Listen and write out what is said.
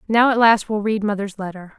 Now at last we'll read Mother's letter.